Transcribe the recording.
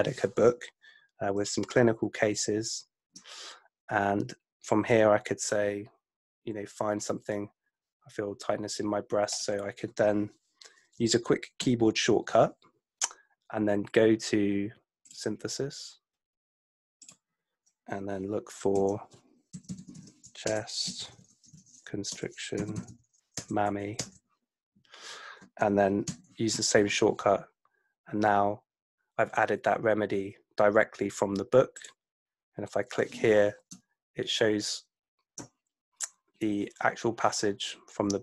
Medica book with some clinical cases. And from here, I could say, you know, find something. I feel tightness in my breast. So I could then use a quick keyboard shortcut and then go to synthesis and then look for chest constriction, mammy, and then use the same shortcut. And now I've added that remedy directly from the book. And if I click here, it shows the actual passage from the